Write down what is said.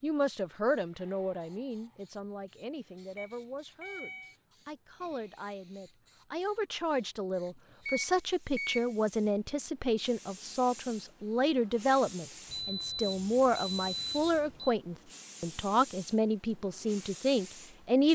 You must have heard him to know what I mean. It's unlike anything that ever was heard." I colored, I admit. I overcharged a little, for such a picture was in anticipation of Saltram's later development, and still more of my fuller acquaintance. Talk, as many people seemed to think, and even